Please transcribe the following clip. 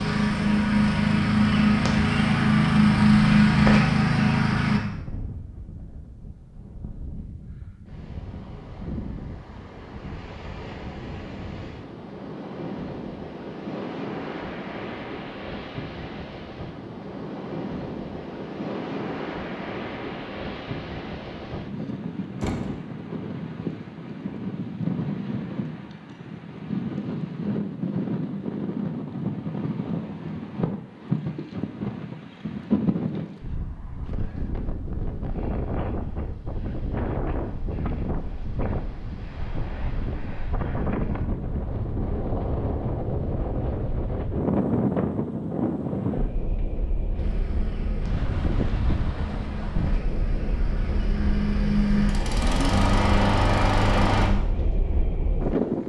(no speech)